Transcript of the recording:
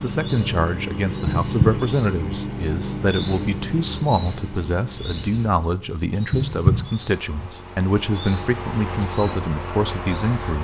The second charge against the House of Representatives is that it will be too small to possess a due knowledge of the interest of its constituents, and which has been frequently consulted in the course of these inquiries